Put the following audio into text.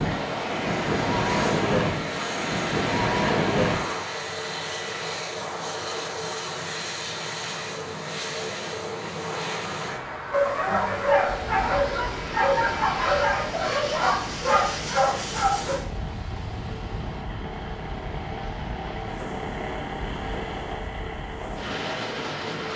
(no speech)